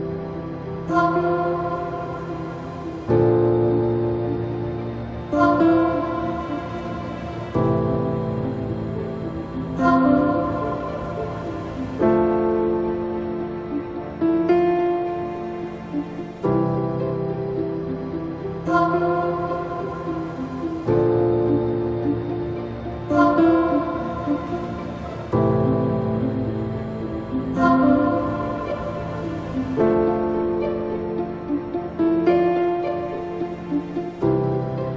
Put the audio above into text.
(no speech)